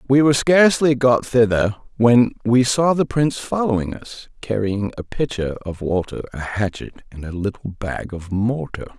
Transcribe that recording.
We were scarcely got thither when we saw the prince following us, carrying a pitcher of water, a hatchet, and a little bag of mortar.